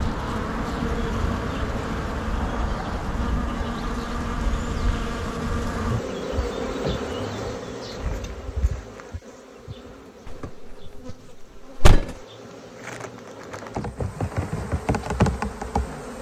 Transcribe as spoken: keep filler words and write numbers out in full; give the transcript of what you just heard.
(no speech)